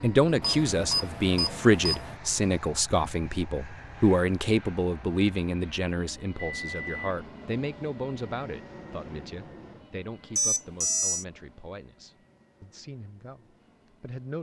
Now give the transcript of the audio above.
And don't accuse us of being frigid, cynical, scoffing people who are incapable of believing in the generous impulses of your heart. They make no bones about it, thought Mitya. They don't keep up the most elementary politeness. I'd seen him go, but had no